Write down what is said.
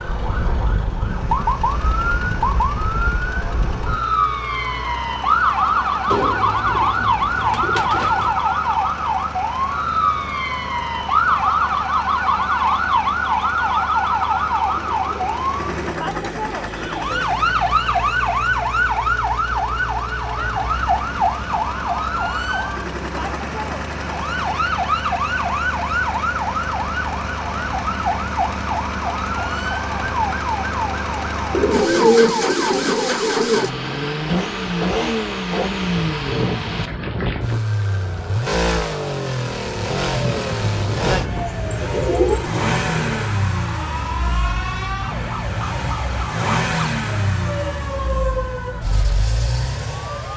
(no speech)